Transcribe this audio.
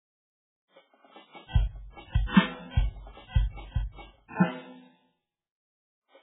(no speech)